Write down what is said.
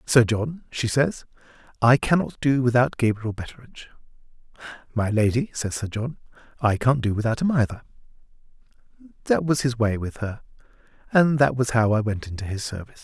"Sir John," she says, "I cannot do without Gabriel Betteredge." "My lady," says Sir John, "I can't do without him either." That was his way with her, and that was how I went into his service.